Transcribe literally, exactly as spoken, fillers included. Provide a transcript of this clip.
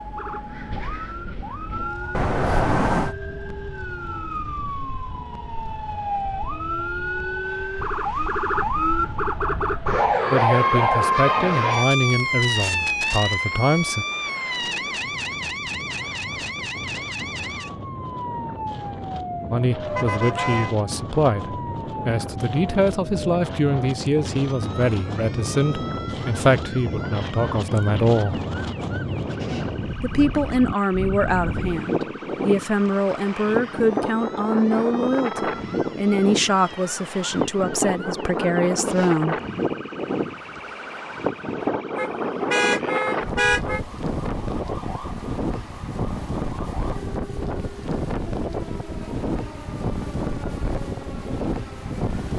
But he had been prospecting and mining in Arizona part of the times. Money with which he was supplied. As to the details of his life during these years, he was very reticent. In fact, he would not talk of them at all. The people in Army were out of hand. The ephemeral emperor could count on no loyalty, and any shock was sufficient to upset his precarious throne.